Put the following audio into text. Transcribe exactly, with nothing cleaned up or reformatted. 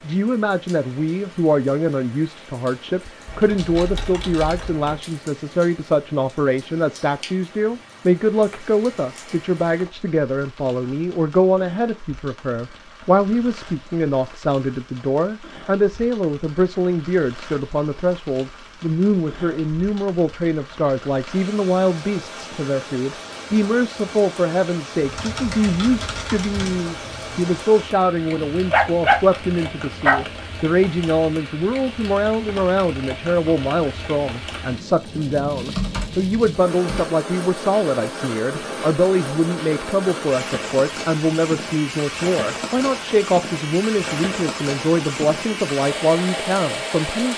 Do you imagine that we, who are young and unused to hardship, could endure the filthy rags and lashings necessary to such an operation as statues do? May good luck go with us. Get your baggage together and follow me, or go on ahead if you prefer. While he was speaking, a knock sounded at the door, and a sailor with a bristling beard stood upon the threshold. The moon with her innumerable train of stars likes even the wild beasts to their food. Be merciful, for heaven's sake, just as you used to be... He was still shouting when a wind squall swept him into the sea. The raging elements whirled him around and around in a terrible maelstrom, and sucked him down. So you would bundle us up like we were solid, I sneered. Our bellies wouldn't make trouble for us, of course, and we'll never sneeze nor snore. Why not shake off this womanish weakness and enjoy the blessings of life while you can? From penny